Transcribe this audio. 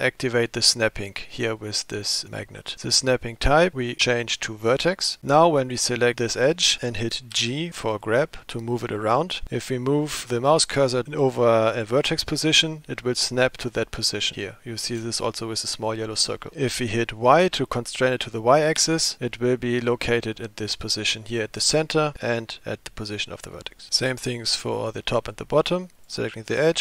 activate the snapping here with this magnet. The snapping type we change to vertex. Now when we select this edge and hit G for grab to move it around, if we move the mouse cursor over a vertex position, it will snap to that position here. You see this also with a small yellow circle. If we hit Y to constrain it to the Y-axis, it will be located at this position here at the center and at the position of the vertex. Same things for the top and the bottom. Selecting the edge,